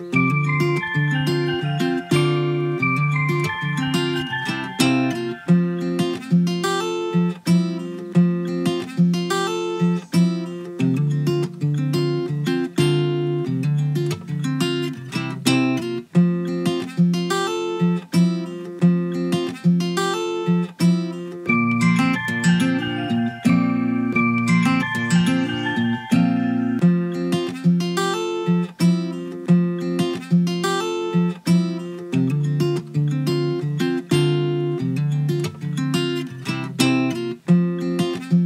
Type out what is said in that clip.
(no speech)